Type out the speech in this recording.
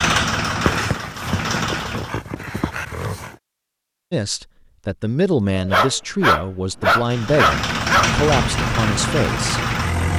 Missed that the middleman of this trio was the blind beggar, collapsed upon his face.